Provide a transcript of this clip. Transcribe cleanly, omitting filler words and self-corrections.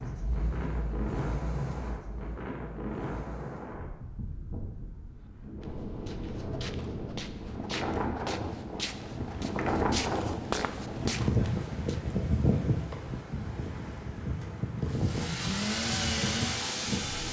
(no speech)